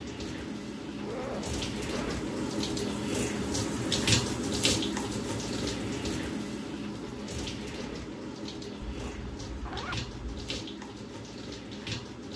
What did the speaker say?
(no speech)